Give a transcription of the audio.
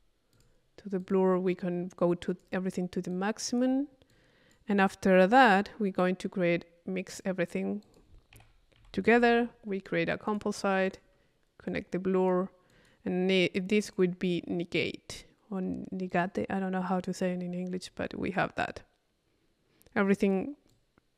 the blur, we can go to everything to the maximum. And after that, we're going to mix everything together. We create a composite, connect the blur, and this would be negate or negate. I don't know how to say it in English, but we have that. Everything